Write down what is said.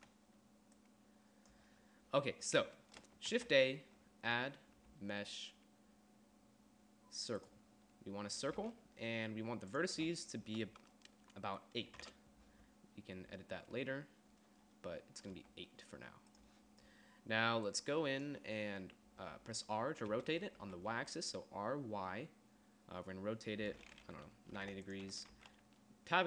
Okay, so Shift-A, add mesh circle. We want a circle, and we want the vertices to be about 8. You can edit that later, but it's going to be 8 for now. Now let's go in and press R to rotate it on the y-axis, so R, Y. We're going to rotate it, I don't know, 90 degrees.